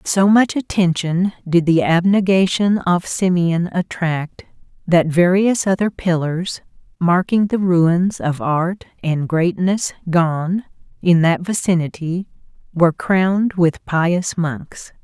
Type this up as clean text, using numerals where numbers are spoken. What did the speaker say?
So much attention did the abnegation of Simeon attract that various other pillars, marking the ruins of art and greatness gone in that vicinity, were crowned with pious monks.